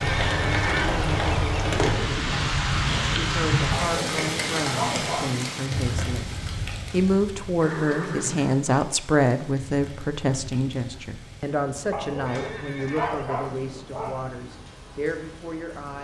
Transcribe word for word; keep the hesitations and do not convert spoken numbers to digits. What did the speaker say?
He moved toward her, his hands outspread with a protesting gesture. And on such a night, when you look over the waste of waters, there before your eyes,